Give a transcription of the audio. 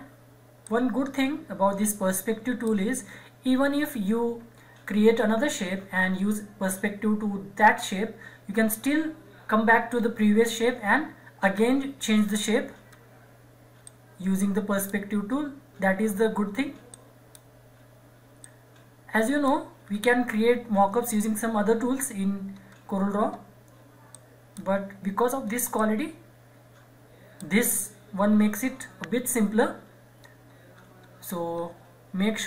One good thing about this perspective tool is even if you create another shape and use perspective to that shape, you can still come back to the previous shape and again change the shape using the perspective tool. That is the good thing. As you know, we can create mockups using some other tools in CorelDRAW, but because of this quality, this one makes it a bit simpler. So make